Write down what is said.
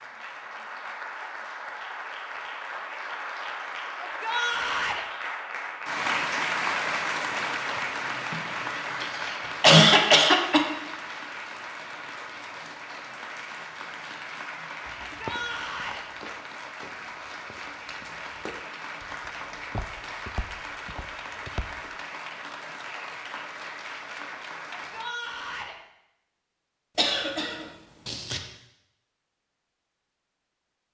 (no speech)